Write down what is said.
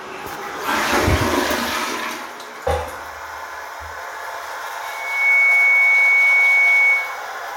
(no speech)